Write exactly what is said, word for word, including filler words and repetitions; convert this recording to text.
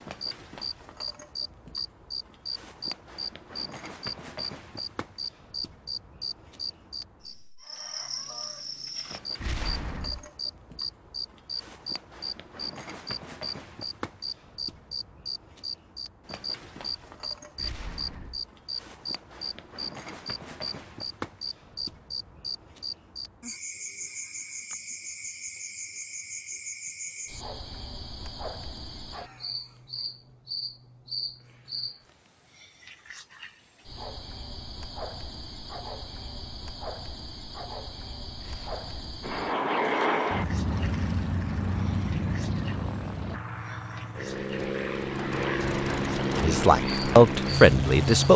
Slack of friendly disposal.